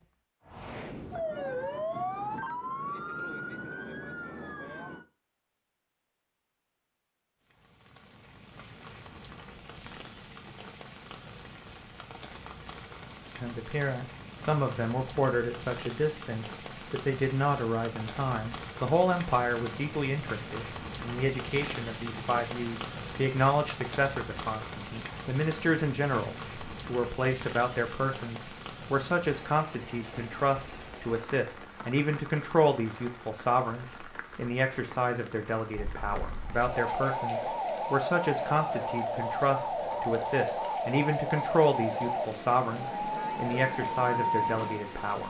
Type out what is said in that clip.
And appearance, some of them were quartered at such a distance that they did not arrive in time. The whole empire was deeply interested in the education of these 5 youths, the acknowledged successors of Constantine. The ministers and generals who were placed about their persons were such as Constantine could trust to assist and even to control these youthful sovereigns in the exercise of their delegated power. About their persons were such as Constantine could trust to assist and even to control these youthful sovereigns in the exercise of their delegated power.